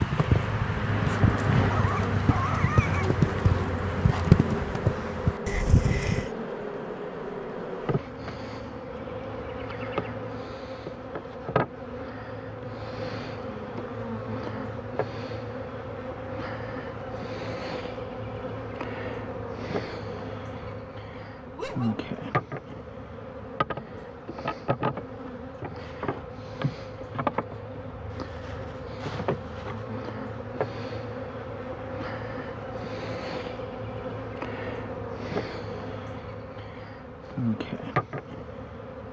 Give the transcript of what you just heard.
Okay. Okay.